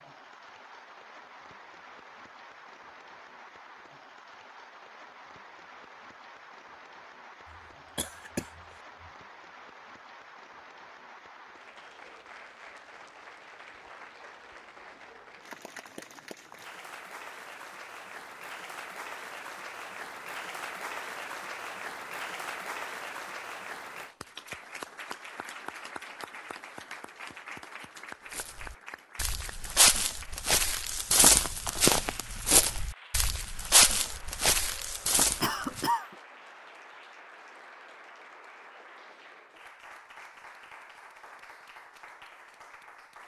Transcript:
(no speech)